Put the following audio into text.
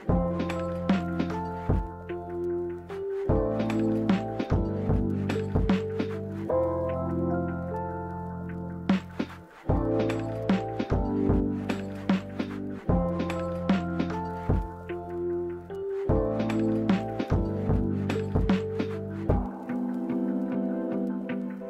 (no speech)